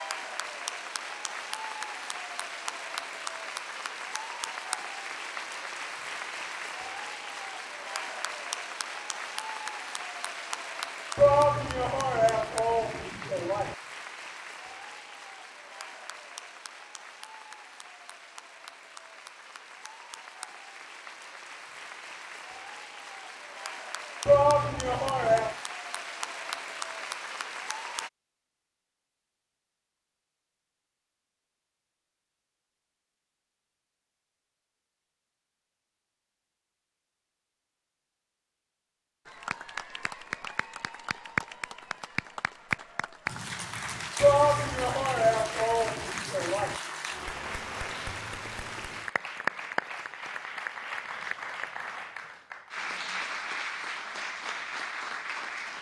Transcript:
(no speech)